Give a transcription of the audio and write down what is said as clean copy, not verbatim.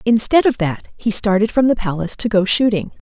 Instead of that, he started from the palace to go shooting.